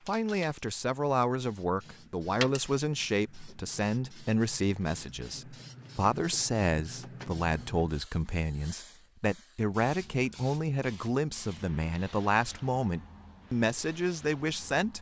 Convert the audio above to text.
Finally, after several hours of work, the wireless was in shape to send and receive messages. "Father says," the lad told his companions, "that Eradicate only had a glimpse of the man at the last moment. Messages they wish sent?